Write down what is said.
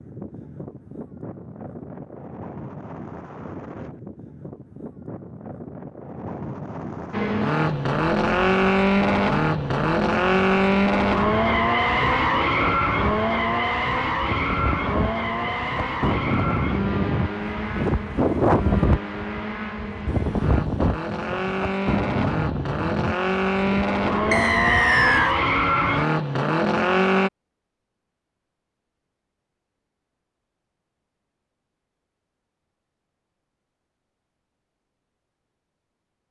(no speech)